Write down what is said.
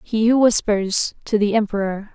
He who whispers to the emperor